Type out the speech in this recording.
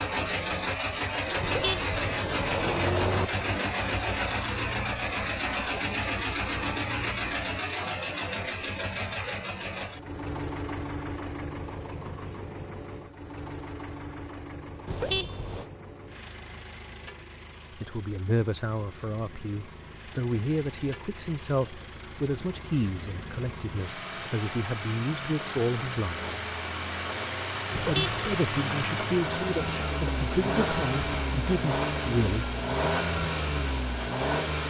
It will be a nervous hour for our pew, though we hear that he acquits himself with as much ease and collectedness as if he had been used to it all his life. I rather think I should feel too that because of the time, I didn't really.